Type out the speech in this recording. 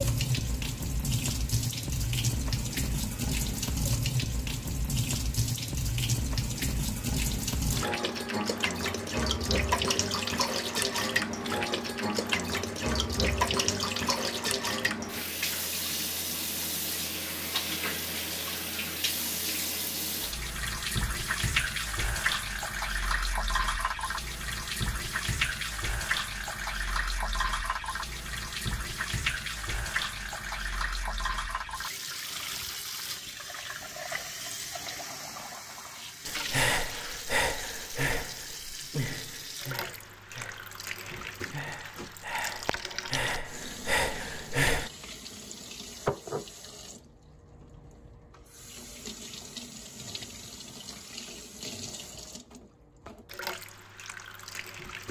(no speech)